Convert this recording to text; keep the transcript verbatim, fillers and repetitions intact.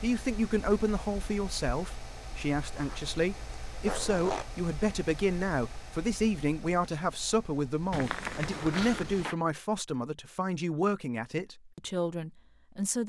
Do you think you can open the hole for yourself? She asked anxiously. If so, you had better begin now, for this evening we are to have supper with the mole, and it would never do for my foster mother to find you working at it. The children, and so